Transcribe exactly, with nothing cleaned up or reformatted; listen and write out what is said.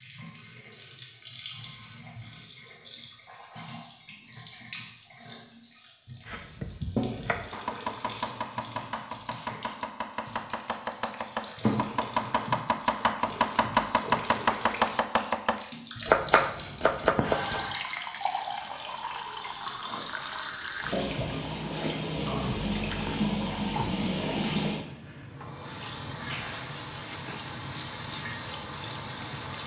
(no speech)